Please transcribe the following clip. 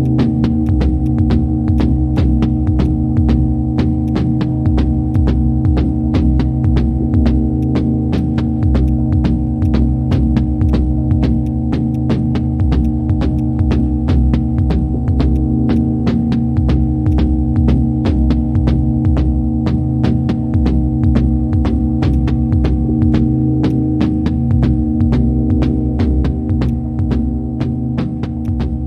(no speech)